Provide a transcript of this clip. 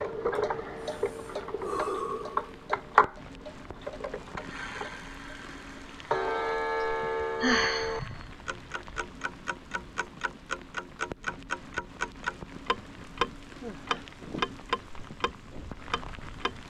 (no speech)